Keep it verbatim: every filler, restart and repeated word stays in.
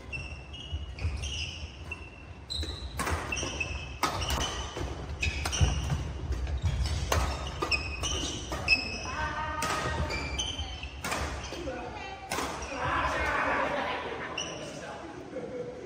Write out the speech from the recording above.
(no speech)